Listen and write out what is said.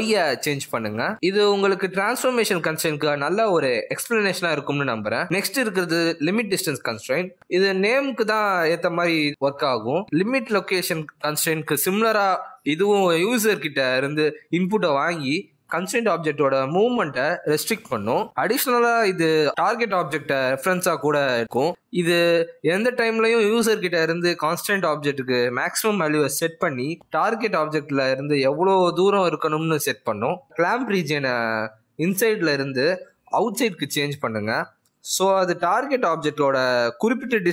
Change பண்ணுங்க. இது உங்களுக்கு டிரான்ஸ்ஃபர்மேஷன் கன்ஸ்ட்ரெயின்ட்க்கு நல்ல ஒரு எக்ஸ்பிளனேஷனா இருக்கும்னு நம்புறேன். நெக்ஸ்ட் இருக்கிறது லிமிட் டிஸ்டன்ஸ் கன்ஸ்ட்ரெயின்ட். இது நேமுக்கு தான் ஏத்த மாதிரி ஒர்க் ஆகும். லிமிட் லொகேஷன் கன்ஸ்ட்ரெயின்ட்க்கு சிமிலரா இதுவும் யூசர் கிட்ட இருந்து இன்புட்டை வாங்கி கன்ஸ்ட்ரெயின்ட் ஆப்ஜெக்டோட மூவ்மெண்ட்டை ரெஸ்ட்ரிக்ட் பண்ணும். அடிஷனலா இது டார்கெட் ஆப்ஜெக்டை ரெஃபரன்ஸா கூட இருக்கும். இது எந்த டைம்லயும் யூசர் கிட்ட இருந்து கான்ஸ்டன்ட் ஆப்ஜெக்ட்டுக்கு மேக்ஸிமம் வேல்யூவை செட் பண்ணி டார்கெட் ஆப்ஜெக்ட்ல இருந்து எவ்வளவு தூரம் இருக்கணும்னு செட் பண்ணும். கிளாம்ப் ரீஜனை இன்சைட்ல இருந்து அவுட் சைட்க்கு சேஞ்ச் பண்ணுங்க. ஸோ அது டார்கெட் ஆப்ஜெக்டோட குறிப்பிட்ட